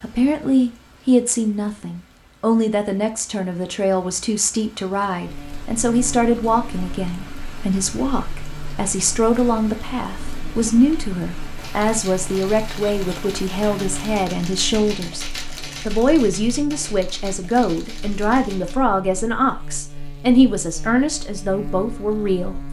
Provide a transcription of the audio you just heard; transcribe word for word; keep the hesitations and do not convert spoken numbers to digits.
Apparently, he had seen nothing, only that the next turn of the trail was too steep to ride, and so he started walking again. And his walk, as he strode along the path, was new to her, as was the erect way with which he held his head and his shoulders. The boy was using the switch as a goad and driving the frog as an ox, and he was as earnest as though both were real.